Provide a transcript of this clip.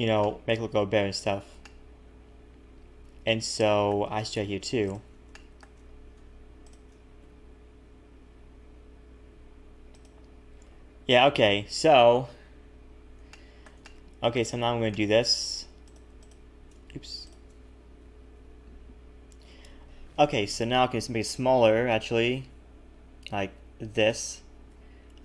you know, make it look better and stuff. And so I should do that here too. Yeah, okay, so now I'm going to do this. Oops. Okay, so now I can just make it smaller, actually, like this.